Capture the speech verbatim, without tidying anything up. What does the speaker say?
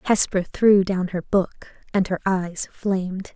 Hesper threw down her book, and her eyes flamed.